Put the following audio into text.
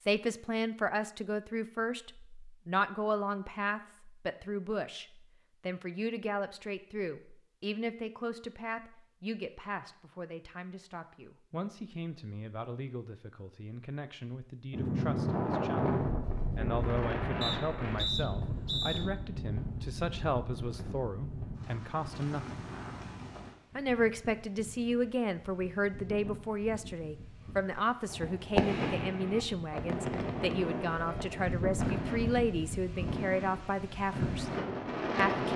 Safest plan for us to go through first, not go along paths, but through bush. Then for you to gallop straight through. Even if they close to path, you get past before they time to stop you. Once he came to me about a legal difficulty in connection with the deed of trust in his chapel, and although I could not help him myself, I directed him to such help as was thorough, and cost him nothing. I never expected to see you again, for we heard the day before yesterday, from the officer who came in with the ammunition wagons, that you had gone off to try to rescue 3 ladies who had been carried off by the Kaffirs. Half